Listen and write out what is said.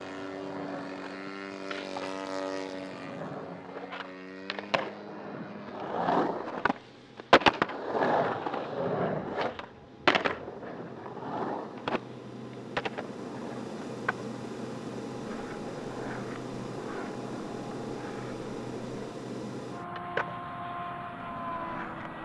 (no speech)